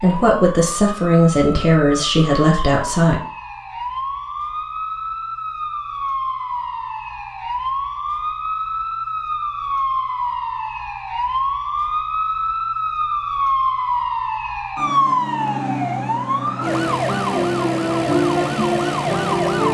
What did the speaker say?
And what with the sufferings and terrors she had left outside?